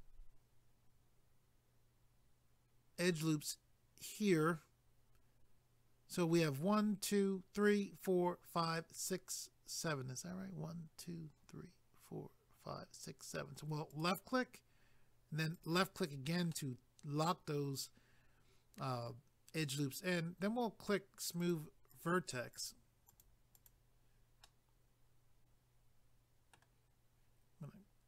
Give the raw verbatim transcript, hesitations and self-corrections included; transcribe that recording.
edge loops here. So we have one, two, three, four, five, six, seven. Is that right? One, two, three, four, five, six, seven. So we'll left click and then left click again to lock those uh, edge loops in. Then we'll click smooth vertex. I'm gonna